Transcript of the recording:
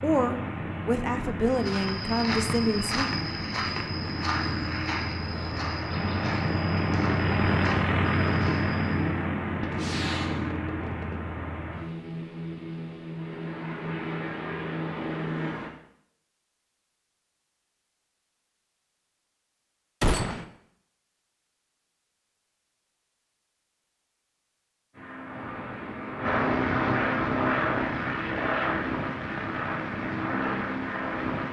or with affability and condescending sweetness.